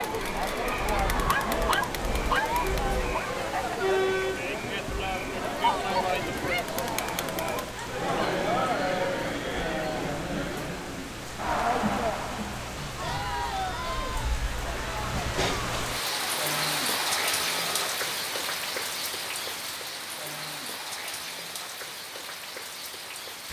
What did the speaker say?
(no speech)